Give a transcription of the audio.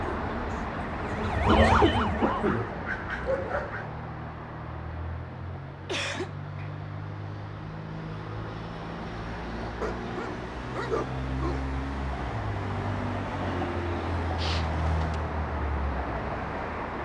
(no speech)